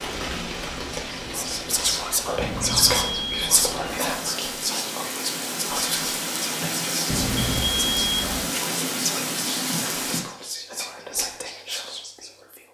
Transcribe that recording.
(no speech)